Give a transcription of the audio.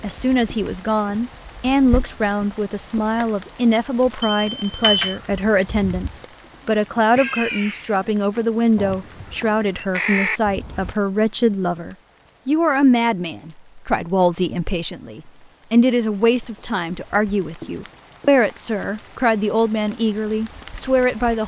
As soon as he was gone, Anne looked round with a smile of ineffable pride and pleasure at her attendants, but a cloud of curtains dropping over the window shrouded her from the sight of her wretched lover. "You are a madman," cried Wolsey impatiently, "and it is a waste of time to argue with you." "Swear it, sir," cried the old man eagerly. "Swear it by the